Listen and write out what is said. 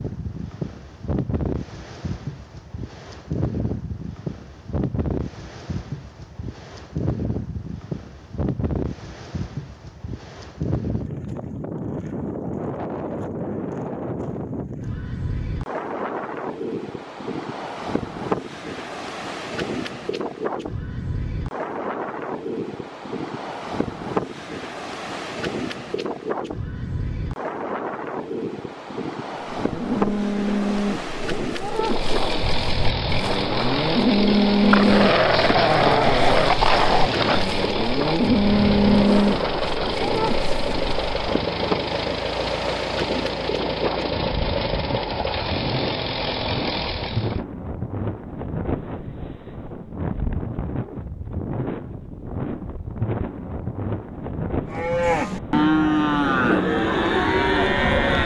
(no speech)